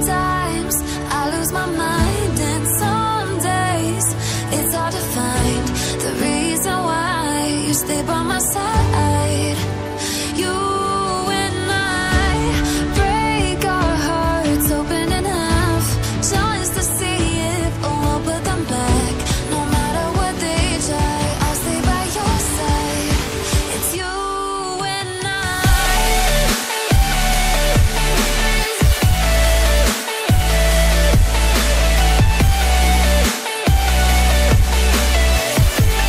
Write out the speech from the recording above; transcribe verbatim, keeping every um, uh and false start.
Times I lose my mind, and some days it's hard to find the reason why you stay by my side. You and I break our hearts open in half, just to see if we'll put them back. No matter what they try, I'll stay by your side. It's you and I.